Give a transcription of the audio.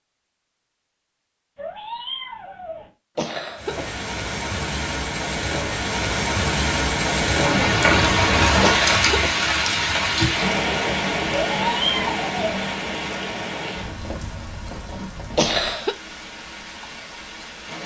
(no speech)